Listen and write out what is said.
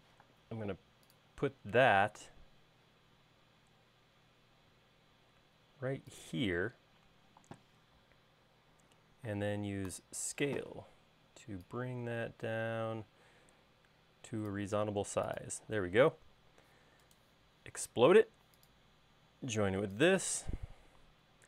I'm going to put that right here, and then use scale to bring that down to a reasonable size. There we go. Explode it, join it with this,